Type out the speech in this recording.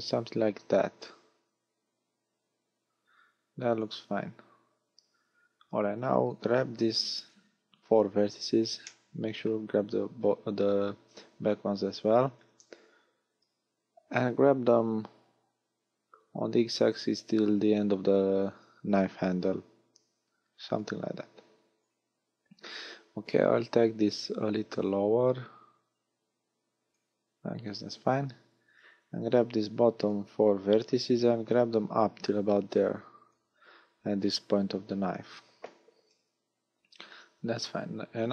something like that. That looks fine. Alright, now grab these 4 vertices, make sure you grab the back ones as well, and grab them on the x-axis till the end of the knife handle, something like that. Okay, I'll take this a little lower, I guess that's fine, and grab these bottom 4 vertices and grab them up till about there at this point of the knife. That's fine. And